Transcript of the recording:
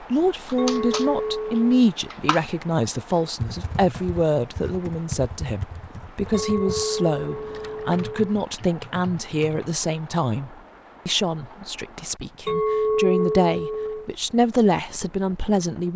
Lord Fawn did not immediately recognise the falseness of every word that the woman said to him, because he was slow, and could not think and hear at the same time. He shone, strictly speaking, during the day, which nevertheless had been unpleasantly